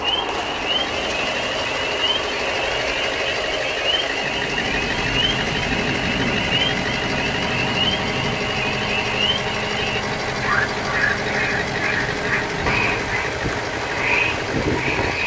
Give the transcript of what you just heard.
(no speech)